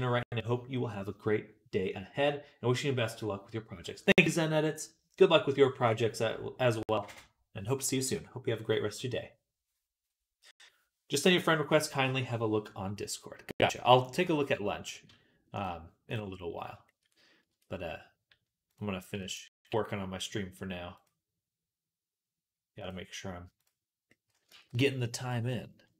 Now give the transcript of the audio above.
right now. I hope you will have a great day ahead, and wishing you the best of luck with your projects. Thank you, Zen Edits. Good luck with your projects as well, and hope to see you soon. Hope you have a great rest of your day. Just send your friend request. Kindly have a look on Discord. Gotcha. I'll take a look at lunch in a little while, but I'm gonna finish working on my stream for now. Gotta make sure I'm getting the time in.